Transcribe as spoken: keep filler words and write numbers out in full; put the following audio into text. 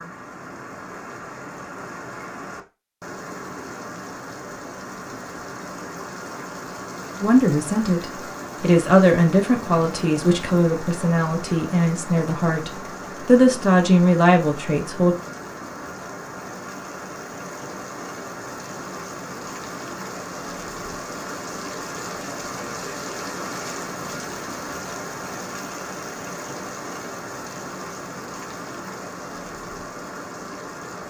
Wonder isn't it? It is other and different qualities which color the personality and ensnare the heart, though the stodgy and reliable traits hold